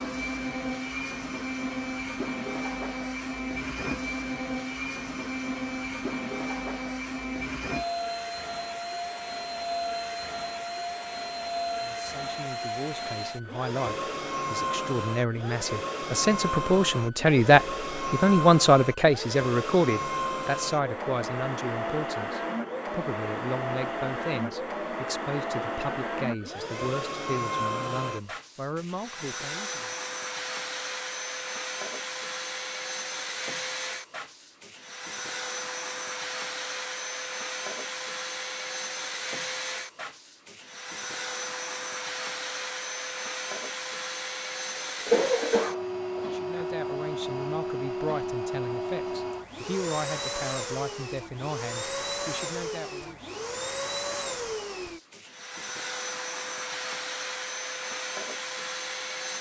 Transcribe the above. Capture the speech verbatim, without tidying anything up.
A sensational divorce case in high life is extraordinarily massive. A sense of proportion would tell you that if only one side of a case is ever recorded, that side acquires an undue importance, probably at long leg both ends, exposed to the public gaze as the worst fieldsman in London by a remarkable coincidence. No doubt arranged some remarkably bright and telling effects. If you or I had the power of life and death in our hands, we should no doubt arrange some.